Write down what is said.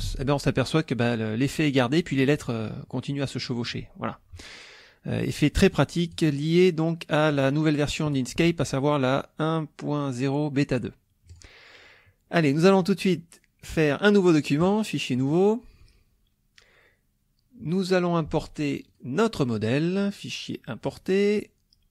eh ben on s'aperçoit que l'effet est gardé, puis les lettres continuent à se chevaucher. Voilà. Effet très pratique lié donc à la nouvelle version d'Inkscape, à savoir la 1.0 bêta 2. Allez, nous allons tout de suite faire un nouveau document, fichier nouveau. Nous allons importer notre modèle, fichier importé.